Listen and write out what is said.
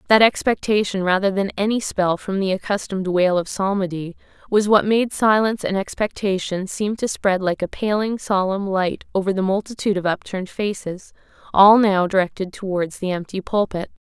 That expectation rather than any spell from the accustomed wail of psalmody was what made silence and expectation seem to spread like a paling, solemn light over the multitude of upturned faces, all now directed towards the empty pulpit.